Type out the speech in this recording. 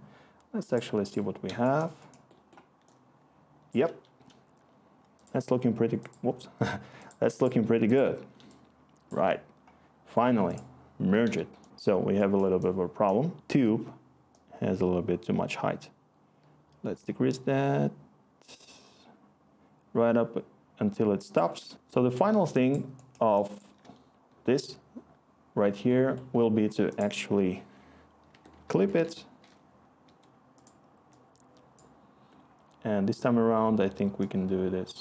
Let's actually see what we have. Yep, that's looking pretty, whoops, that's looking pretty good. Right, finally, merge it. So we have a little bit of a problem. Tube has a little bit too much height. Let's decrease that right up until it stops. So the final thing of this right here will be to actually clip it. And this time around, I think we can do this